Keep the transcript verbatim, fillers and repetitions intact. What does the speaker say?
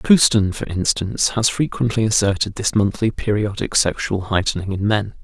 Houston, for instance, has frequently asserted this monthly periodic sexual heightening in men.